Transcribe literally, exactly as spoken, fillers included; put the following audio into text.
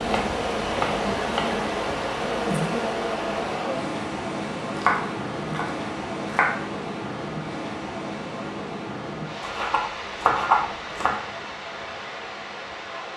(no speech)